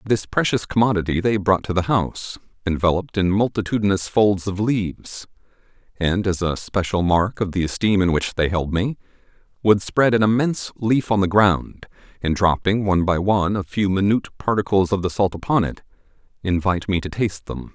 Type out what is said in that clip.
This precious commodity they brought to the house, enveloped in multitudinous folds of leaves, and as a special mark of the esteem in which they held me, would spread an immense leaf on the ground, and dropping one by one a few minute particles of the salt upon it, invite me to taste them.